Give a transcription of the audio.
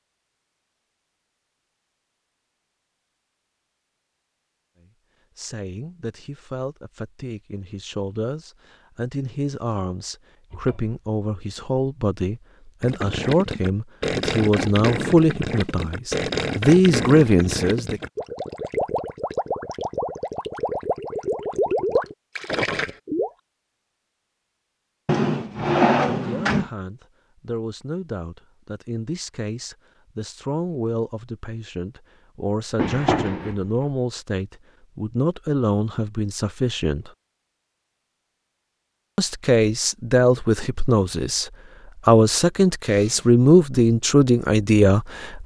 saying that he felt a fatigue in his shoulders and in his arms, creeping over his whole body, and assured him that he was now fully hypnotized. These grievances on the other hand, there was no doubt that in this case the strong will of the patient or suggestion in a normal state would not alone have been sufficient. The first case dealt with hypnosis. Our second case removed the intruding idea